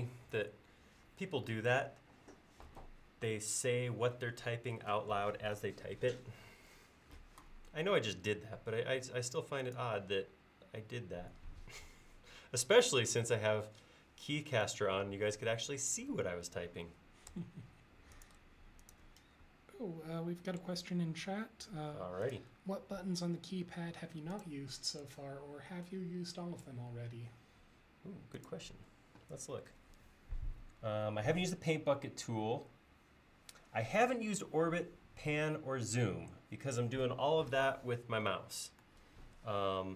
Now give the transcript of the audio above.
that people do that. They say what they're typing out loud as they type it. I know I just did that, but I still find it odd that I did that. Especially since I have KeyCaster on and you guys could actually see what I was typing. We've got a question in chat. Alrighty. What buttons on the keypad have you not used so far, or have you used all of them already? Ooh, good question. Let's look. I haven't used the paint bucket tool. I haven't used orbit, pan, or zoom because I'm doing all of that with my mouse. I